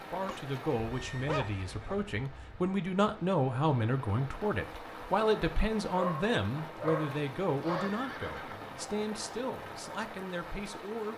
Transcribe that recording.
far to the goal which humanity is approaching when we do not know how men are going toward it, while it depends on them whether they go or do not go, stand still, slacken their pace, or